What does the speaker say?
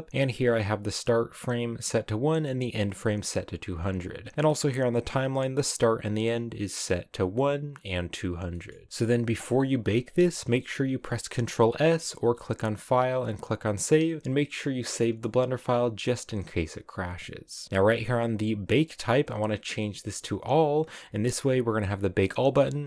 And here I have the start frame set to 1 and the end frame set to 200. And also here on the timeline, the start and the end is set to 1 and 200. So then before you bake this, make sure you press Ctrl S or click on File and click on Save, and make sure you save the Blender file just in case it crashes. Now right here on the bake type, I want to change this to all, and this way we're going to have the bake all button,